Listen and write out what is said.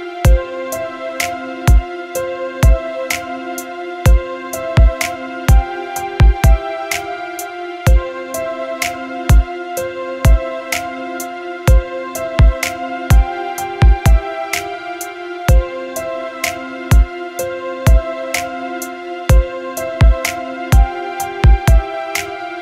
(no speech)